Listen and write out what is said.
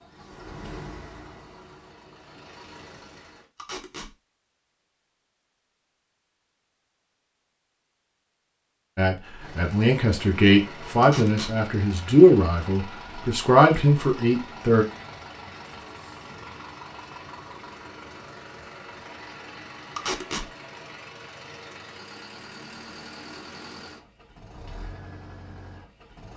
At Lancaster Gate 5 minutes after his due arrival, prescribed him for 8:30.